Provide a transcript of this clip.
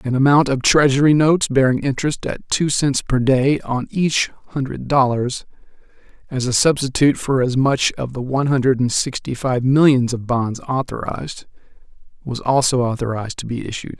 An amount of Treasury notes bearing interest at 2 cents per day on each $100 as a substitute for as much of the 165 millions of bonds authorized was also authorized to be issued.